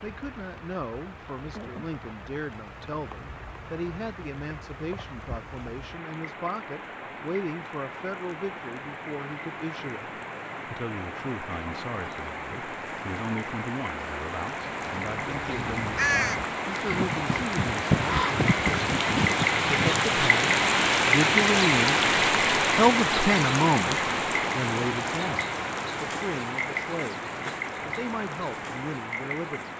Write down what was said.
They could not know, for Mr. Lincoln dared not tell them, that he had the Emancipation Proclamation in his pocket, waiting for a Federal victory before he could issue it. To tell you the truth, I am sorry for the boy. He is only 21, or thereabouts, and I think he had better be silent. Mr. Lincoln seated himself on his chair, took up the pen, dipped it in the ink, held the pen a moment, then laid it down, betraying it to slaves, that they might help in winning their liberty.